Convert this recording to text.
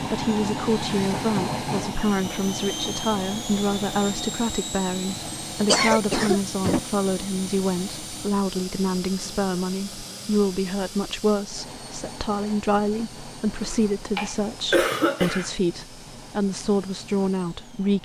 but he was a courtier of rank, was apparent from his rich attire and rather aristocratic bearing, and a crowd of hangers-on followed him as he went, loudly demanding spur money. "You will be hurt much worse," said Tarling dryly, and proceeded to the search. At his feet, and the sword was drawn out, reeking